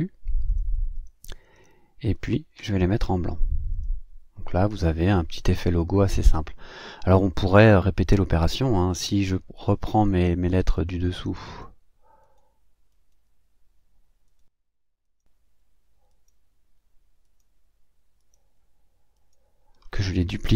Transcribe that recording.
Et puis je vais les mettre en blanc. Donc là vous avez un petit effet logo assez simple. Alors on pourrait répéter l'opération, hein. Si je reprends mes lettres du dessous, que je les duplie